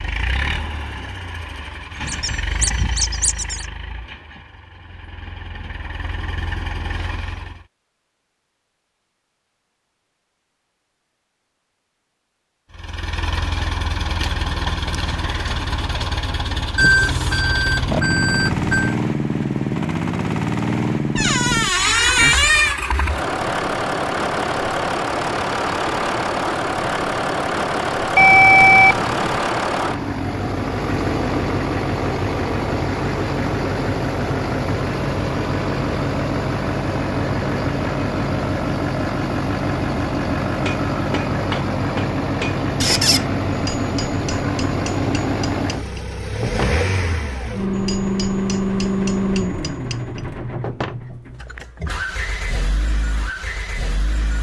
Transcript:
(no speech)